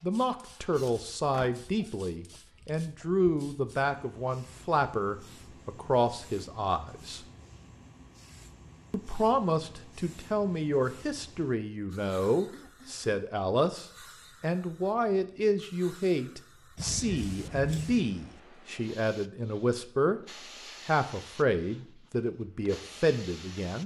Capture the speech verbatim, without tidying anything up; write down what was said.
The Mock Turtle sighed deeply and drew the back of one flapper across his eyes. "You promised to tell me your history, you know," said Alice, "and why it is you hate C and D," she added in a whisper, half afraid that it would be offended again.